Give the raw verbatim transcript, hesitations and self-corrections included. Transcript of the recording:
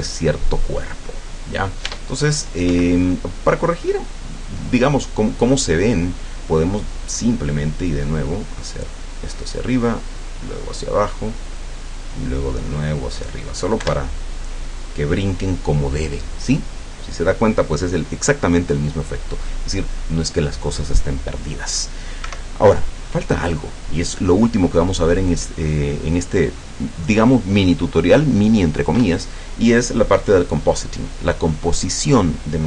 cierto cuerpo, ¿ya? Entonces, eh, para corregir, digamos, cómo, cómo se ven, podemos simplemente y de nuevo hacer esto hacia arriba, luego hacia abajo, y luego de nuevo hacia arriba, solo para que brinquen como debe, ¿sí? Si se da cuenta, pues es el, exactamente el mismo efecto. Es decir, no es que las cosas estén perdidas. Ahora, falta algo, y es lo último que vamos a ver en este, eh, en este, digamos, mini tutorial, mini entre comillas, y es la parte del compositing, la composición de